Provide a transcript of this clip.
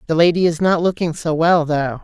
The lady is not looking so well, though.